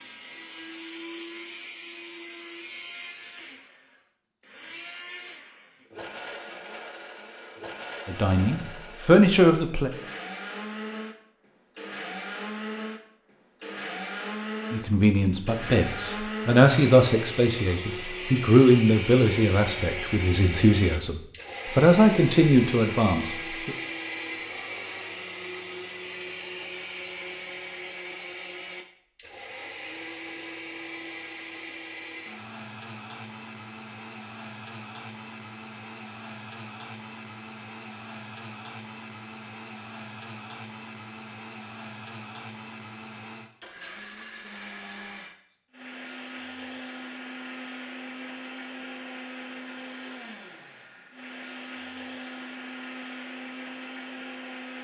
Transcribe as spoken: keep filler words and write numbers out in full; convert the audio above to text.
The dining, furniture of the place. Inconvenience but beds, and as he thus expatiated, he grew in nobility of aspect with his enthusiasm. But as I continued to advance,